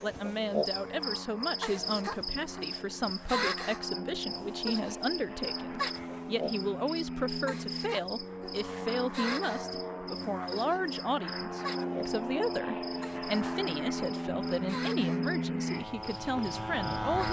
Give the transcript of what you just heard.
let a man doubt ever so much his own capacity for some public exhibition which he has undertaken, yet he will always prefer to fail, if fail he must, before a large audience, of the other. And Phineas had felt that in any emergency he could tell his friend all